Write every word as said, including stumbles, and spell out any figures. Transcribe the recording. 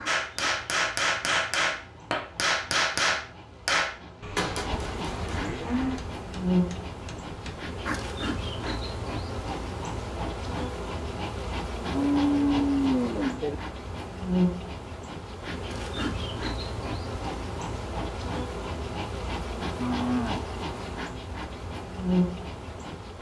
Mm-hmm.